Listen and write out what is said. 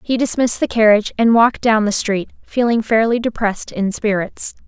He dismissed the carriage and walked down the street, feeling fairly depressed in spirits.